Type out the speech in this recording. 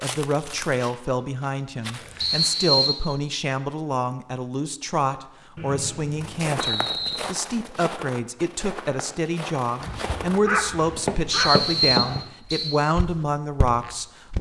of the rough trail fell behind him, and still the pony shambled along at a loose trot or a swinging canter. The steep upgrades it took at a steady jog, and where the slopes pitched sharply down, it wound among the rocks